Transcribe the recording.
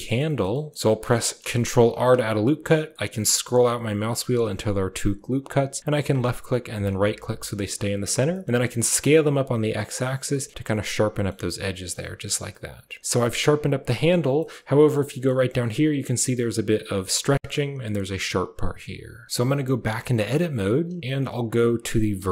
candle. So I'll press Ctrl-R to add a loop cut. I can scroll out my mouse wheel until there are 2 loop cuts, and I can left click and then right click so they stay in the center. And then I can scale them up on the x-axis to kind of sharpen up those edges there, just like that. So I've sharpened up the handle. However, if you go right down here, you can see there's a bit of stretching and there's a sharp part here. So I'm going to go back into edit mode and I'll go to the